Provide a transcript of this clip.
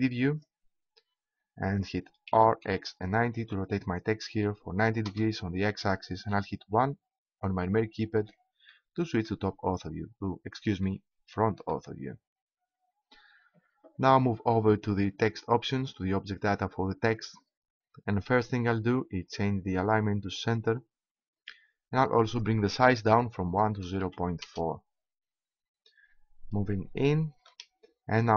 view and hit RX and 90 to rotate my text here for 90 degrees on the X-axis, and I'll hit 1 on my numeric keypad to switch to top ortho view, front ortho view. Now move over to the text options, to the object data for the text, and the first thing I'll do is change the alignment to center, and I'll also bring the size down from 1 to 0.4. Moving in, and now